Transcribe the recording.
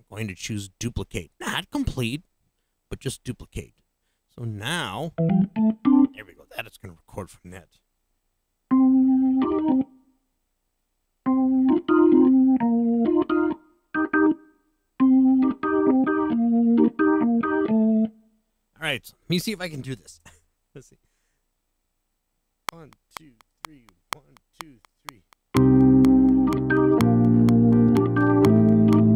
I'm going to choose duplicate. Not complete, but just duplicate. So now, there we go. That is going to record from that. All right, so let me see if I can do this. Let's see. 1, 2, 3. 1, 2, 3.